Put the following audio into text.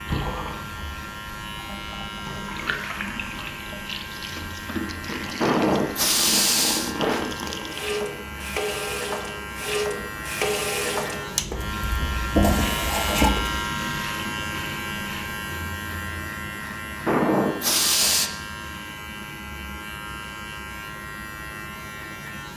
(no speech)